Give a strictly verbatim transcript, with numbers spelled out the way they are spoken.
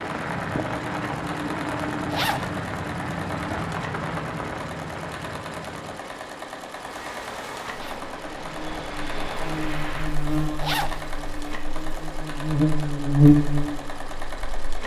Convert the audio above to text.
(no speech)